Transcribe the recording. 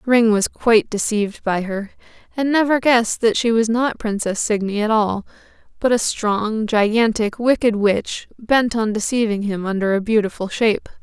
Ring was quite deceived by her, and never guessed that she was not Princess Signy at all, but a strong, gigantic, wicked witch, bent on deceiving him under a beautiful shape.